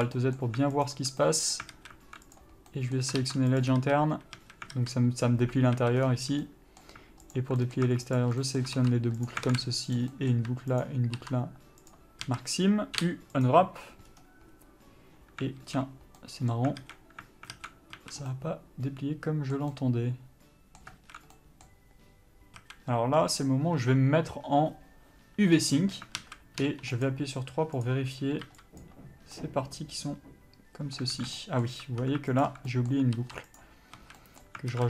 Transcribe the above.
Alt-Z pour bien voir ce qui se passe. Et je vais sélectionner l'edge interne. Donc ça me déplie l'intérieur ici. Et pour déplier l'extérieur, je sélectionne les deux boucles comme ceci. Et une boucle là et une boucle là. Marque sim, U, unwrap. Et tiens, c'est marrant. Ça va pas déplier comme je l'entendais. Alors là, c'est le moment où je vais me mettre en UV Sync. Et je vais appuyer sur 3 pour vérifier ces parties qui sont comme ceci. Ah oui, vous voyez que là, j'ai oublié une boucle. Que je rajoute.